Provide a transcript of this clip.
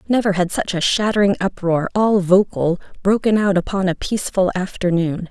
Never had such a shattering uproar, all vocal, broken out upon a peaceful afternoon.